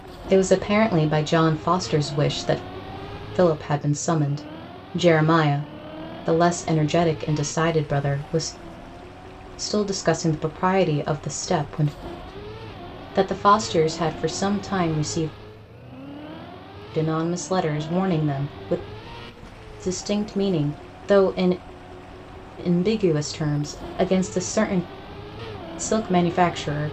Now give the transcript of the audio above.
It was apparently by John Foster's wish that Philip had been summoned. Jeremiah, the less energetic and decided brother, was still discussing the propriety of the step when that the Fosters had for some time received anonymous letters warning them with distinct meaning, though in ambiguous terms, against a certain silk manufacturer